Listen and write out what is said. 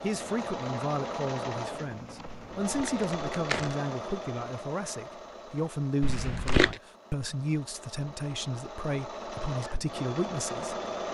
He is frequently in violent quarrels with his friends, and since he doesn't recover from his anger quickly like the thoracic, he often loses them for life. The person yields to the temptations that prey upon his particular weaknesses,